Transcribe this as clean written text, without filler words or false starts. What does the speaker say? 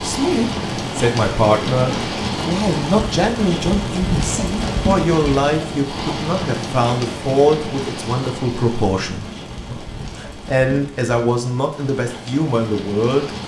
Sorry? Save my partner. Why? Not genuinely, John. You insane. For your life, you could not have found a fault with its wonderful proportion. And as I was not in the best humor in the world,